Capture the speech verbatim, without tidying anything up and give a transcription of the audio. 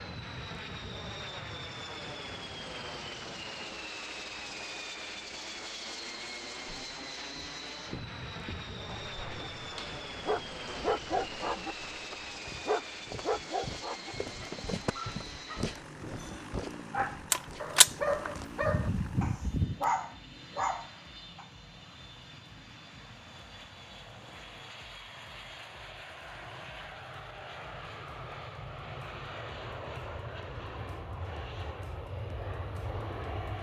(no speech)